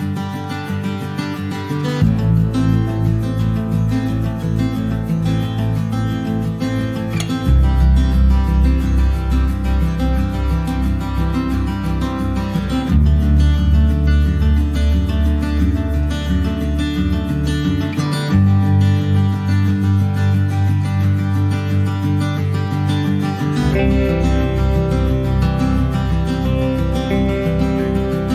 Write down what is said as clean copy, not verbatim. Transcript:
(no speech)